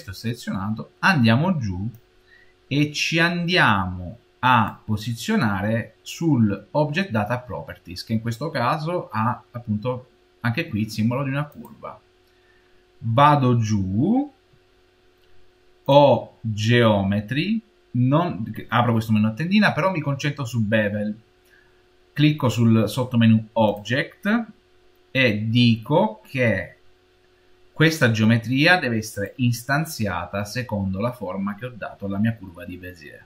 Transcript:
selezionato, andiamo giù e ci andiamo a posizionare sul Object Data Properties, che in questo caso ha appunto anche qui il simbolo di una curva. Vado giù, ho Geometry, apro questo menu a tendina, però mi concentro su Bevel. Clicco sul sottomenu Object e dico che questa geometria deve essere istanziata secondo la forma che ho dato alla mia curva di Bézier.